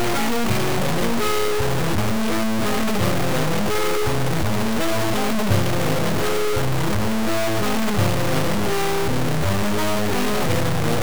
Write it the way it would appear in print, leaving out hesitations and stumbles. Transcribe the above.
(no speech)